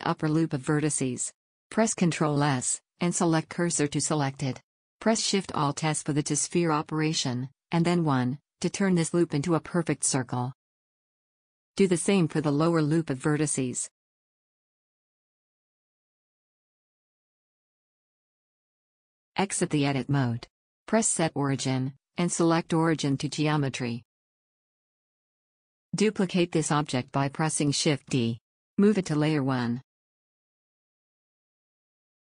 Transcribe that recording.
Upper loop of vertices. Press Ctrl S, and select cursor to selected. Press Shift Alt S for the to-sphere operation, and then 1, to turn this loop into a perfect circle. Do the same for the lower loop of vertices. Exit the edit mode. Press Set Origin, and select Origin to Geometry. Duplicate this object by pressing Shift D. Move it to Layer 1.